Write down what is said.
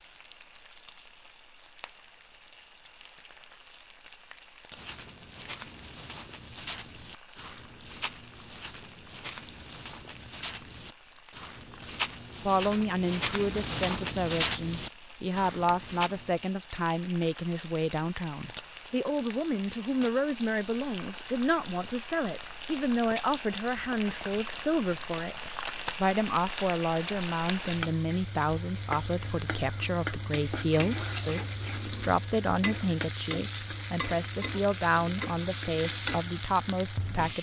Following an intuitive sense of direction, he had lost not a second of time in making his way downtown. The old woman to whom the rosemary belongs did not want to sell it, even though I offered her a handful of silver for it. Buy them off for a larger amount than the many thousands offered for the capture of the great seal? Chris dropped it on his handkerchief and pressed the seal down on the face of the topmost packet